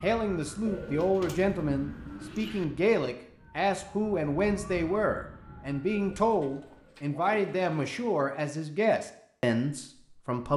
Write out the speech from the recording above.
Hailing the sloop, the older gentleman, speaking Gaelic, asked who and whence they were, and being told, invited them ashore as his guests. From